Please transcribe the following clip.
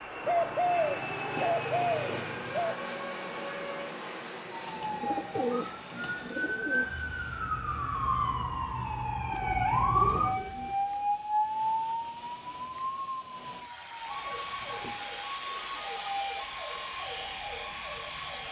(no speech)